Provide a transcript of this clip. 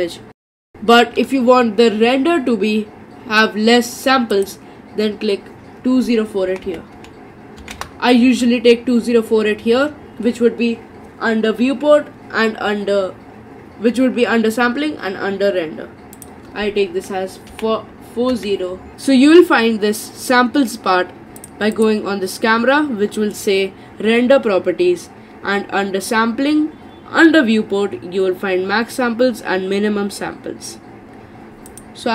But if you want the render to have less samples, then click 2048 here. I usually take 2048 here, which would be under viewport and under sampling and under render. I take this as 40. So you will find this samples part by going on this camera, which will say render properties, and under sampling, under viewport, you will find max samples and minimum samples.